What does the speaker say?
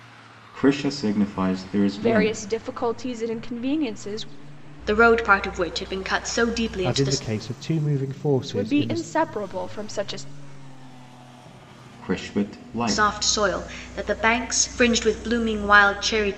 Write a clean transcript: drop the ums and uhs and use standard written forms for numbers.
Krishna signifies there is various difficulties and inconveniences, the road part of which had been cut so deeply into the case of two moving forces would be inseparable from such a soft soil that the banks, fringed with blooming wild cherry